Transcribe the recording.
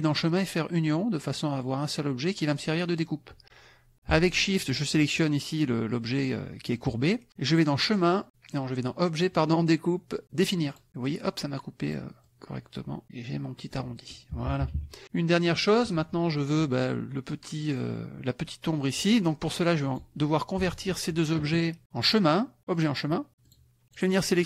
dans chemin et faire union, de façon à avoir un seul objet qui va me servir de découpe. Avec Shift, je sélectionne ici l'objet qui est courbé, et je vais dans chemin, non, je vais dans objet, pardon, découpe, définir. Vous voyez, hop, ça m'a coupé correctement, et j'ai mon petit arrondi. Voilà. Une dernière chose, maintenant je veux la petite ombre ici, donc pour cela je vais devoir convertir ces deux objets en chemin, objet en chemin. Je vais venir sélectionner